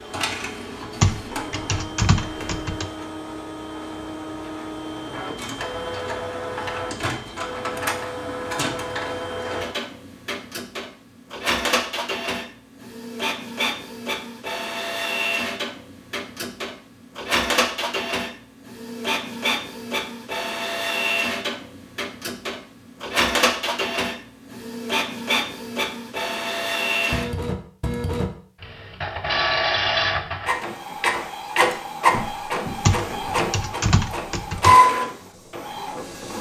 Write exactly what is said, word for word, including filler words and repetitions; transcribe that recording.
(no speech)